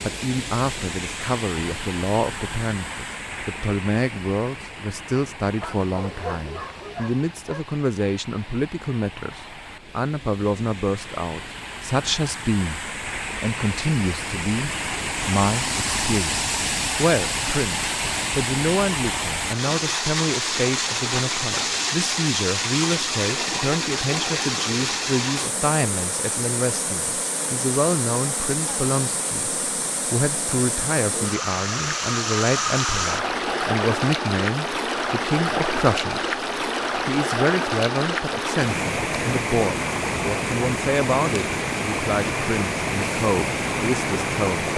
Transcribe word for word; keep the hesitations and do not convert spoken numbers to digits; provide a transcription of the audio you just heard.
But even after the discovery of the law of Copernicus, the Ptolemaic worlds were still studied for a long time. In the midst of a conversation on political matters, Anna Pavlovna burst out. Such has been, and continues to be, my experience. Well, Prince, the Genoa and Lucca are now the family estates of the Bonapartes. This seizure of real estate turned the attention of the Jews to the use of diamonds as an investment. It is the well-known Prince Bolkonsky, who had to retire from the army under the late emperor, and was nicknamed the King of Prussia. He is very clever but eccentric and a bore. What can one say about it? Replied the prince in a cold, listless tone.